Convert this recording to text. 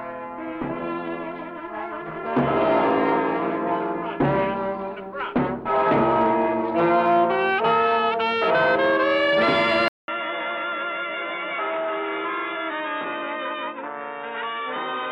(no speech)